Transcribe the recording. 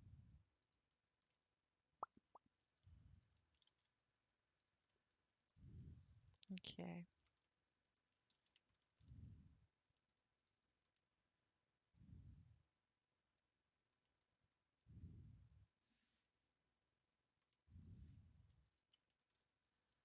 Okay.